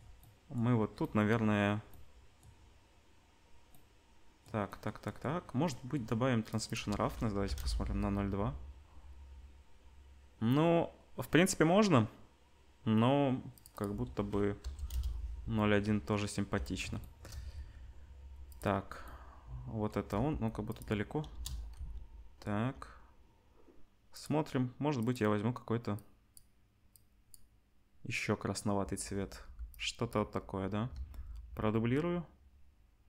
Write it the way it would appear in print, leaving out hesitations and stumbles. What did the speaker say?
Мы вот тут, наверное... Так. Может быть, добавим Transmission Roughness. Давайте посмотрим на 0.2. Ну, в принципе, можно. Но как будто бы 0.1 тоже симпатично. Так. Вот это он. Ну, как будто далеко. Так. Смотрим. Может быть, я возьму какой-то еще красноватый цвет. Что-то вот такое, да? Продублирую.